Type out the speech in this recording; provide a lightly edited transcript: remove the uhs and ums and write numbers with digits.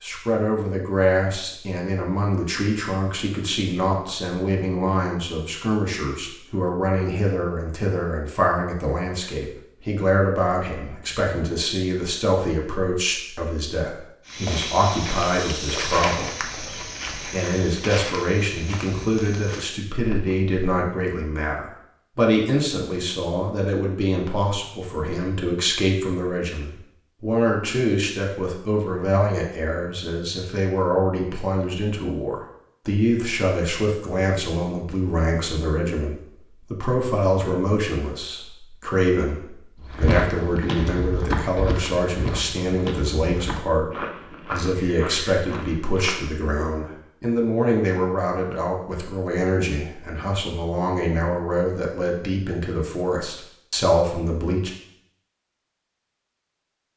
spread over the grass, and in among the tree trunks you could see knots and waving lines of skirmishers who are running hither and thither and firing at the landscape. He glared about him, expecting to see the stealthy approach of his death. He was occupied with his problem, and in his desperation he concluded that the stupidity did not greatly matter. But he instantly saw that it would be impossible for him to escape from the regiment. One or two stepped with over-valiant airs as if they were already plunged into war. The youth shot a swift glance along the blue ranks of the regiment. The profiles were motionless, craven, and afterward he remembered that the colored sergeant was standing with his legs apart, as if he expected to be pushed to the ground. In the morning they were routed out with early energy and hustled along a narrow road that led deep into the forest, itself in the bleached